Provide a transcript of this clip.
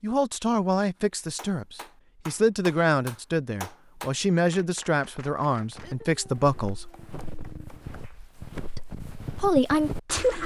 You hold Star while I fix the stirrups. He slid to the ground and stood there, while she measured the straps with her arms and fixed the buckles. Polly, I'm too